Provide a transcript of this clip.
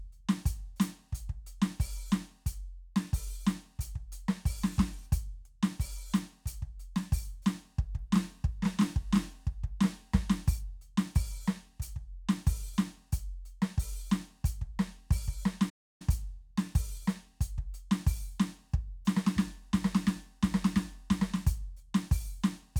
(no speech)